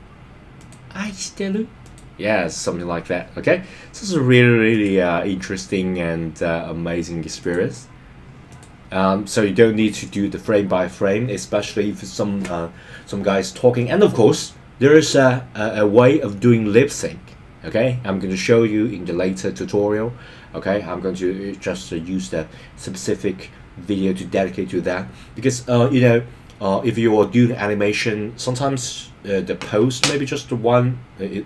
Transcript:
愛してる? Yeah, something like that. Okay, so this is a really interesting and amazing experience. So you don't need to do the frame by frame, especially if some guys talking. And of course, there is a way of doing lip sync. Okay, I'm going to show you in the later tutorial. Okay, I'm going to just use the specific video to dedicate to that, because you know, if you are doing animation, sometimes the pose maybe just one